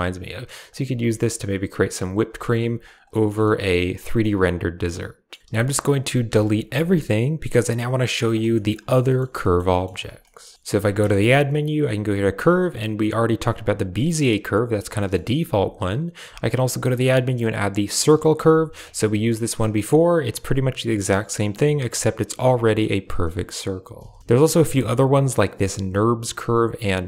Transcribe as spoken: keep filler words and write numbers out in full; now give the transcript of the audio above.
reminds me of. So you could use this to maybe create some whipped cream over a three D rendered dessert. Now I'm just going to delete everything because I now want to show you the other curve objects. So if I go to the add menu, I can go here to curve, and we already talked about the Bezier curve. That's kind of the default one. I can also go to the add menu and add the circle curve. So we used this one before. It's pretty much the exact same thing, except it's already a perfect circle. There's also a few other ones like this NURBS curve and